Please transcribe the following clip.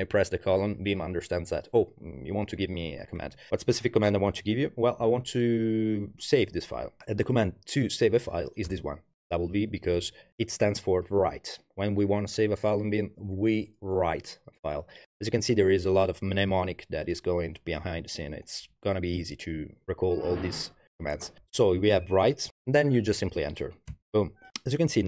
I press the colon, Beam understands that, oh, you want to give me a command. What specific command I want to give you? Well, I want to save this file. And the command to save a file is this one, W, because it stands for write. When we want to save a file in Beam, we write a file. As you can see, there is a lot of mnemonic that is going behind the scene. It's going to be easy to recall all these commands. So we have write, and then you just simply enter. Boom. As you can see,